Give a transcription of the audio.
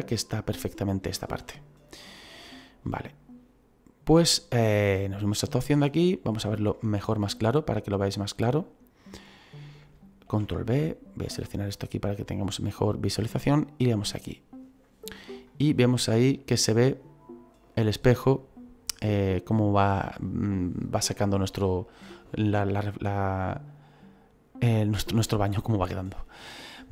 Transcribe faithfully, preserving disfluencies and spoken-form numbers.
que está perfectamente esta parte. Vale. Pues eh, nos hemos estado haciendo aquí. Vamos a verlo mejor, más claro, para que lo veáis más claro. Control B. Voy a seleccionar esto aquí para que tengamos mejor visualización. Y vamos aquí. Y vemos ahí que se ve el espejo, eh, cómo va, va sacando nuestro, la, la, la, eh, nuestro, nuestro baño, cómo va quedando.